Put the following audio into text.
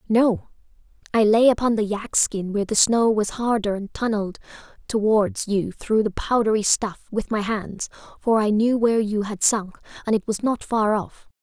No. I lay upon the yak skin where the snow was harder and tunneled towards you through the powdery stuff with my hands, for I knew where you had sunk, and it was not far off.